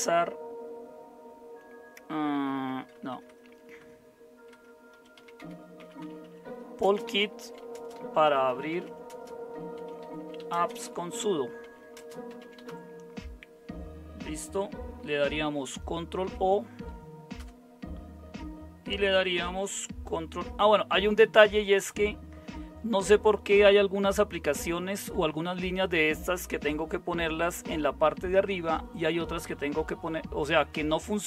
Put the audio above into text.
No. Paul Kit para abrir apps con sudo. Listo. Le daríamos control O y le daríamos control. Bueno, hay un detalle y es que no sé por qué hay algunas aplicaciones o algunas líneas de estas que tengo que ponerlas en la parte de arriba y hay otras que tengo que poner, o sea, que no funcionan.